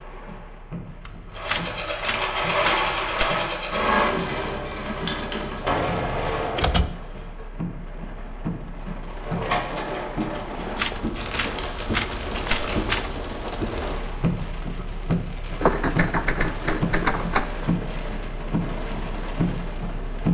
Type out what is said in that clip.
(no speech)